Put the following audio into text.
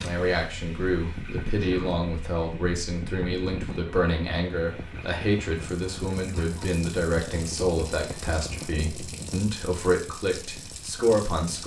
My reaction grew, the pity long withheld racing through me linked with a burning anger, a hatred for this woman who had been the directing soul of that catastrophe. And over it clicked, score upon score.